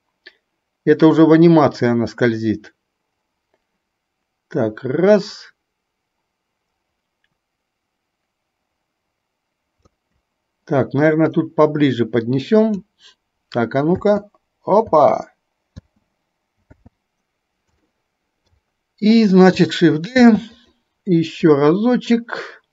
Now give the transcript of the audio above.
Это уже в анимации она скользит. Так, раз. Так, наверное, тут поближе поднесем. Так, а ну-ка. Опа. И, значит, Shift-D. Еще разочек.